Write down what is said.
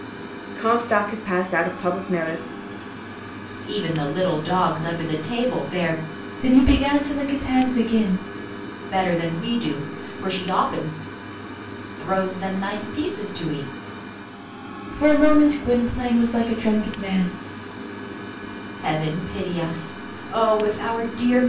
Comstock has passed out of public notice. Even the little dogs under the table bear. Then he began to lick his hands again. Better than we do, for she often throws them nice pieces to eat. For a moment, Gwynplaine was like a drunken man. Heaven pity us. Oh, if our dear